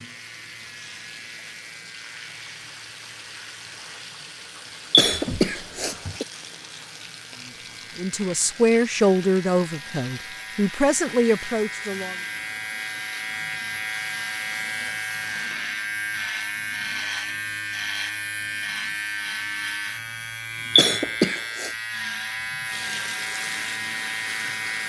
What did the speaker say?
into a square-shouldered overcoat, who presently approached along.